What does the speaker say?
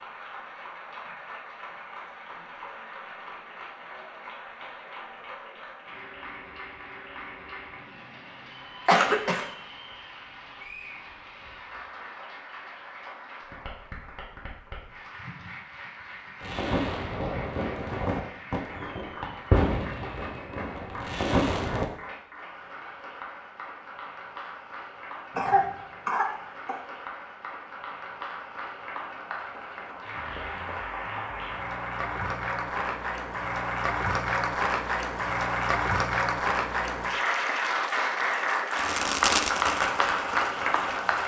(no speech)